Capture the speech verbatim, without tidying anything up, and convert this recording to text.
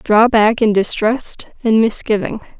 draw back in distrust and misgiving.